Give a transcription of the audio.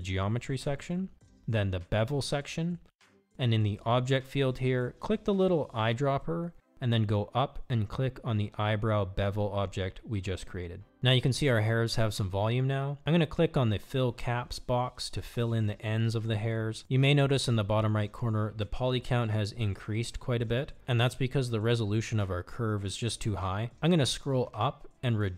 geometry section, then the bevel section, and in the object field here, click the little eyedropper and then go up and click on the eyebrow bevel object we just created. Now you can see our hairs have some volume now. I'm going to click on the fill caps box to fill in the ends of the hairs. You may notice in the bottom right corner, the poly count has increased quite a bit, and that's because the resolution of our curve is just too high. I'm going to scroll up and reduce